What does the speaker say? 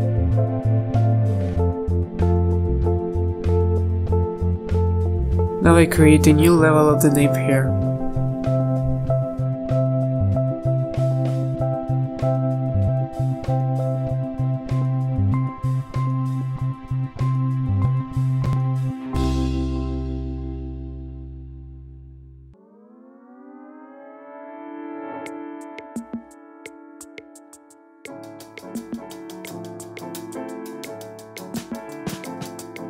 Now I create a new level of the nib here.